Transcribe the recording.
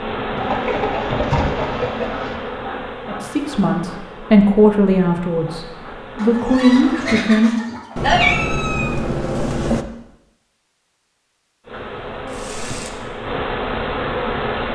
6 months and quarterly afterwards, the Queen became